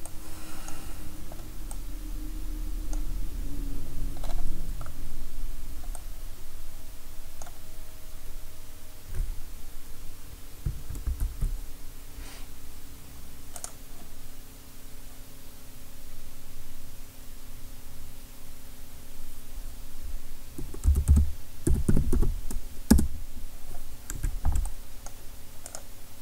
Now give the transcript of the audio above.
(no speech)